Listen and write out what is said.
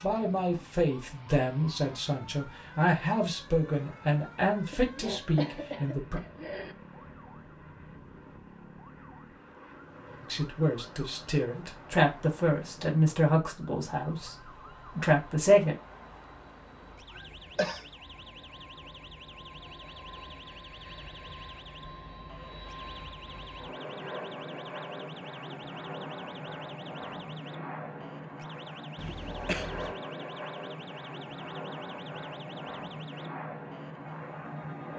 "By my faith, then," said Sancho, "I have spoken and am fit to speak in the makes it worse to stir it." "Trap the first at Mr. Huxtable's house; trap the second."